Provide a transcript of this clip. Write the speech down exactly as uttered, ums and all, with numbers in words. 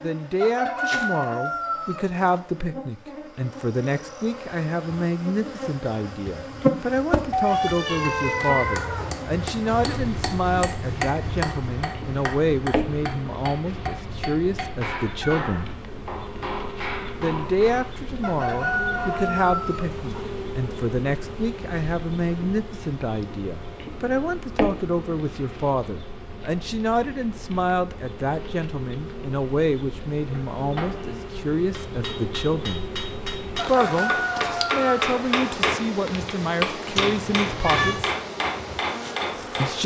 Then day after tomorrow we could have the picnic. And for the next week I have a magnificent idea. But I want to talk it over with your father." And she nodded and smiled at that gentleman in a way which made him almost as curious as the children. "Then day after tomorrow we could have the picnic. And for the next week I have a magnificent idea. But I want to talk it over with your father." And she nodded and smiled at that gentleman in a way which made him almost as curious as the children. "Fargle, may I trouble you to see what Mister Myers carries in his pockets?"